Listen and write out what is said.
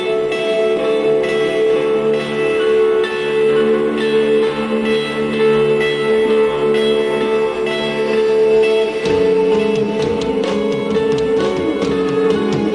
(no speech)